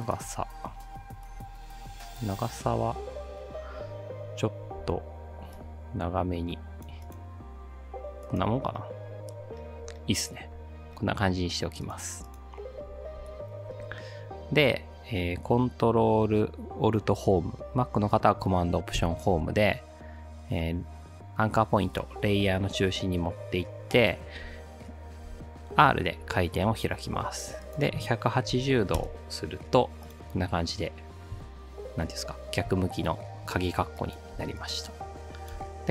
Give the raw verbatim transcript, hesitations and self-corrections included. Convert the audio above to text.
長さ長さはちょっと長めに、こんなもんかな。いいっすね。こんな感じにしておきます。で、えー、コントロールオルトホーム、Mac の方はコマンドオプションホームで、えー、アンカーポイント、レイヤーの中心に持っていって、R で回転を開きます。で、ひゃくはちじゅうどをすると、こんな感じで、何ですか、逆向きの鍵括弧になりました。